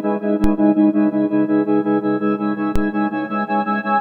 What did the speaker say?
(no speech)